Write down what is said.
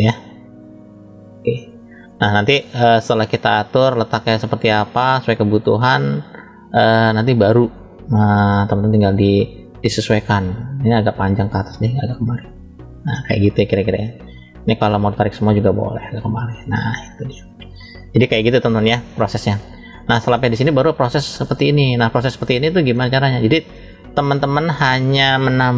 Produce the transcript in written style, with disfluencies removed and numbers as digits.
ya. Oke. Nah, nanti setelah kita atur letaknya seperti apa sesuai kebutuhan, nanti baru teman-teman tinggal disesuaikan. Ini agak panjang ke atas nih, agak kemari. Nah, kayak gitu ya kira-kira ya. Ini kalau mau tarik semua juga boleh, agak kemari. Nah, itu dia. Jadi kayak gitu teman-teman ya prosesnya. Nah, setelah di sini baru proses seperti ini. Nah, proses seperti ini tuh gimana caranya? Jadi teman-teman hanya menambah